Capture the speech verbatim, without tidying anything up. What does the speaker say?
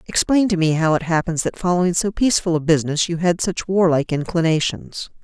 Explain to me how it happens that following so peaceful a business you had such warlike inclinations.